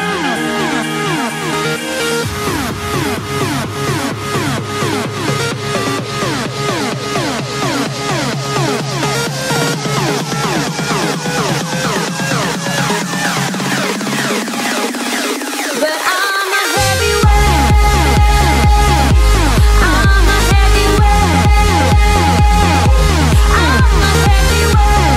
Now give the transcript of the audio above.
(no speech)